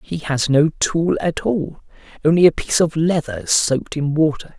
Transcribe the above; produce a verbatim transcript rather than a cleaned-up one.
He has no tool at all, only a piece of leather soaked in water.